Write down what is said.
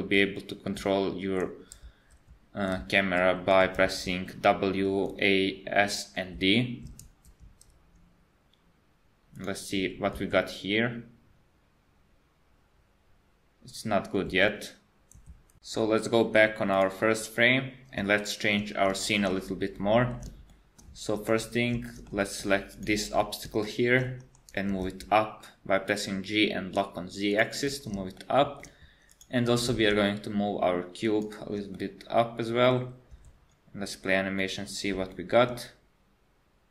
be able to control your camera by pressing W, A, S and D. Let's see what we got here. It's not good yet. So let's go back on our first frame and let's change our scene a little bit more. So first thing, let's select this obstacle here and move it up by pressing G and lock on Z axis to move it up. And also we are going to move our cube a little bit up as well. Let's play animation, see what we got.